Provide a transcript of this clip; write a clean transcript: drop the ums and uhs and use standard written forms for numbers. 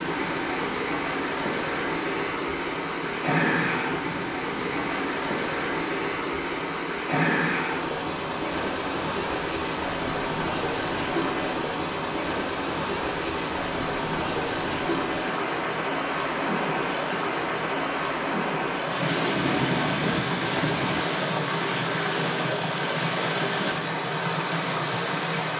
(no speech)